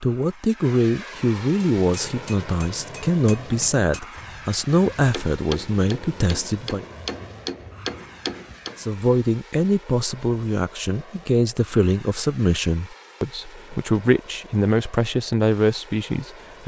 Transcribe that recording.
To what degree he really was hypnotized cannot be said, as no effort was made to test it by avoiding any possible reaction against the feeling of submission, which were rich in the most precious and diverse species